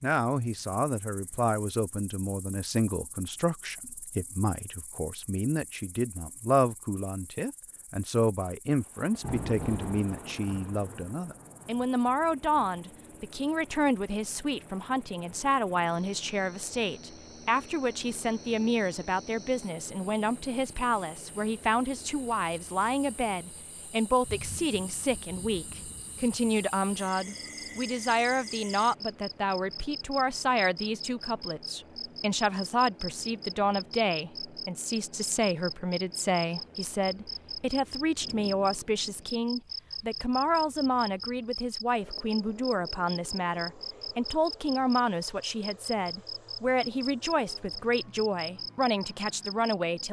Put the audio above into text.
Now he saw that her reply was open to more than a single construction. It might, of course, mean that she did not love Kulan Tith, and so by inference be taken to mean that she loved another. And when the morrow dawned, the king returned with his suite from hunting and sat a while in his chair of estate, after which he sent the emirs about their business and went up to his palace, where he found his 2 wives lying abed, and both exceeding sick and weak. Continued Amjad, we desire of thee naught but that thou repeat to our sire these 2 couplets. And Shahrazad perceived the dawn of day, and ceased to say her permitted say. He said, It hath reached me, O auspicious king, that Kamar al-Zaman agreed with his wife Queen Budur upon this matter, and told King Armanus what she had said, whereat he rejoiced with great joy, running to catch the runaway till